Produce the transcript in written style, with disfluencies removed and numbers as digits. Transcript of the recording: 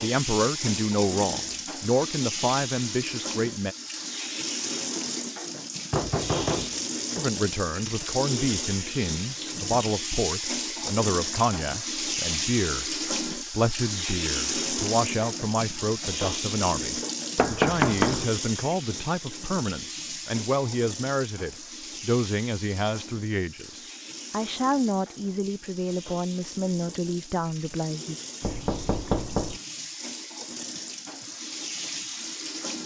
The Emperor can do no wrong, nor can the 5 ambitious great men. The servant returned with corned beef and kins, a bottle of port, another of cognac, and beer, blessed beer, to wash out from my throat the dust of an army. The Chinese has been called the type of permanence, and well he has merited it, dozing as he has through the ages. I shall not easily prevail upon Miss Milner to leave town, replied he.